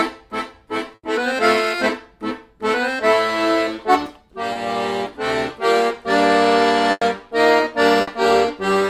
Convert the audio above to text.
(no speech)